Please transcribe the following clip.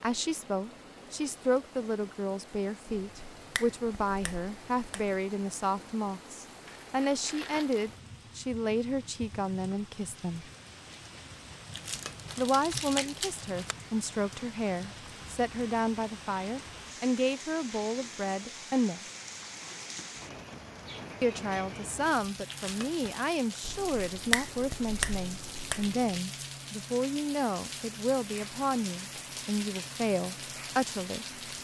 As she spoke, she stroked the little girl's bare feet, which were by her, half buried in the soft moss, and as she ended, she laid her cheek on them and kissed them. The wise woman kissed her and stroked her hair, set her down by the fire, and gave her a bowl of bread and milk. A trial to some, but for me, I am sure it is not worth mentioning. And then, before you know, it will be upon you, and you will fail utterly.